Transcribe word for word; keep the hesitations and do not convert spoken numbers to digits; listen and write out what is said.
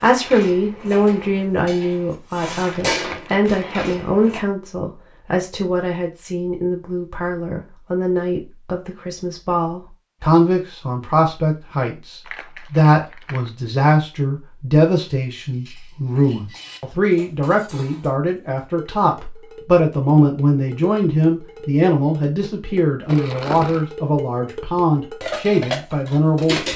As for me, no one dreamed I knew aught of it, and I kept my own counsel as to what I had seen in the Blue Parlour on the night of the Christmas ball. Convicts on Prospect Heights. That was disaster, devastation, ruin. All three directly darted after Top, but at the moment when they joined him, the animal had disappeared under the waters of a large pond, shaded by venerable